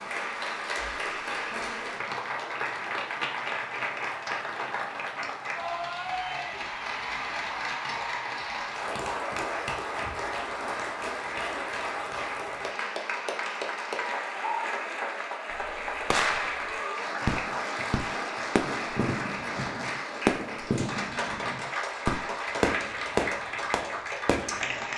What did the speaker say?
(no speech)